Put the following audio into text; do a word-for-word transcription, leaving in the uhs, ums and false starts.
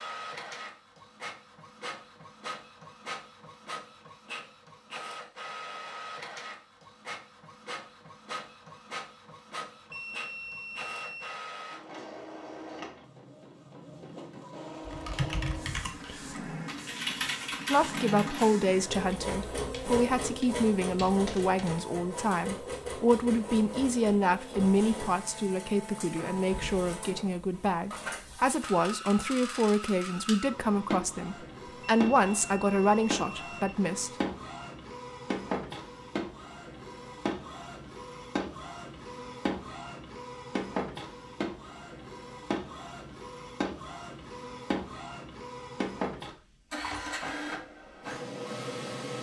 Fluff gave up whole days to hunting, for we had to keep moving along with the wagons all the time, or it would have been easy enough in many parts to locate the kudu and make sure of getting a good bag. As it was, on three or four occasions we did come across them, and once I got a running shot, but missed.